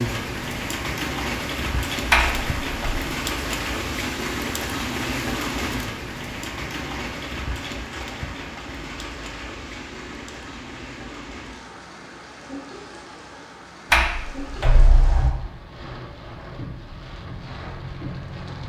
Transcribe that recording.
(no speech)